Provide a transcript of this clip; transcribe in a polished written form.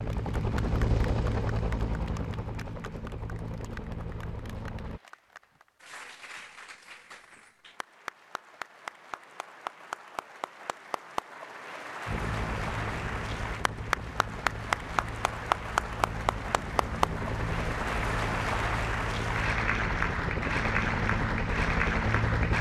(no speech)